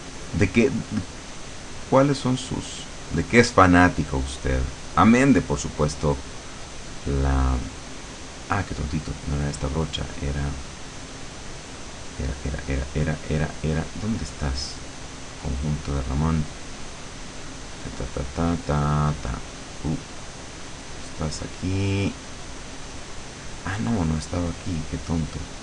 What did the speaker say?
¿De qué? ¿Cuáles son sus? ¿De qué es fanático usted? Amén de, por supuesto, la... Ah, qué tontito, no era esta brocha, era... ¿Dónde estás? Conjunto de Ramón. Estás aquí. Ah, no estaba aquí, qué tonto.